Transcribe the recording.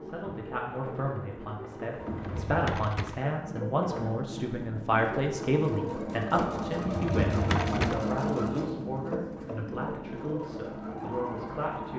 Settled the cat more firmly upon his head, spat upon his hands, and once more, stooping in the fireplace, gave a leap, and up the chimney he went, with a rattle of loose mortar and a black trickle of soot. The door was clapped to